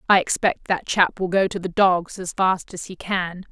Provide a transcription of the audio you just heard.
I expect that chap will go to the dogs as fast as he can.